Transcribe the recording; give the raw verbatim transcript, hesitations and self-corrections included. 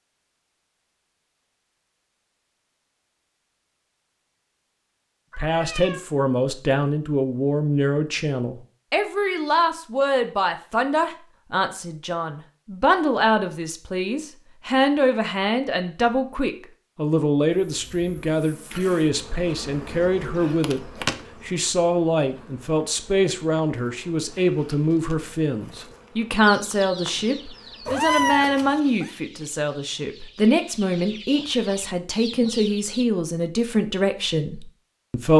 Passed head foremost down into a warm, narrow channel. Every last word, by thunder, answered John. Bundle out of this, please. Hand over hand and double quick. A little later the stream gathered furious pace and carried her with it. She saw light and felt space round her. She was able to move her fins. You can't sail the ship. There's not a man among you fit to sail the ship. The next moment each of us had taken to his heels in a different direction. And felt